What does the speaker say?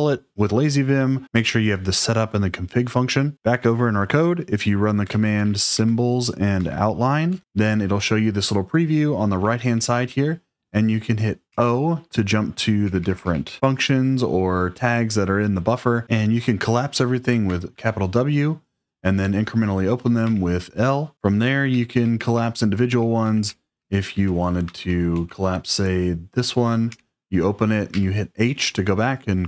with LazyVim, make sure you have the setup and the config function. Back over in our code, if you run the command symbols and outline, then it'll show you this little preview on the right-hand side here, and you can hit O to jump to the different functions or tags that are in the buffer, and you can collapse everything with capital W and then incrementally open them with L. From there, you can collapse individual ones. If you wanted to collapse, say, this one, you open it and you hit H to go back and